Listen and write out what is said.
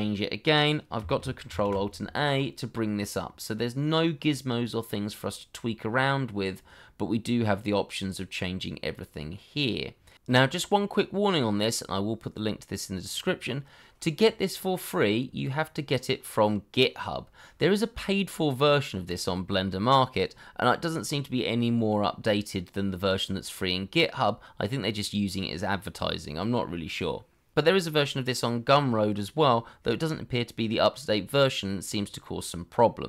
change it again, I've got to Control Alt and A to bring this up. So there's no gizmos or things for us to tweak around with, but we do have the options of changing everything here. Now, just one quick warning on this, and I will put the link to this in the description. To get this for free, you have to get it from GitHub. There is a paid-for version of this on Blender Market, and it doesn't seem to be any more updated than the version that's free in GitHub. I think they're just using it as advertising. I'm not really sure. But there is a version of this on Gumroad as well, though it doesn't appear to be the up-to-date version. It seems to cause some problems.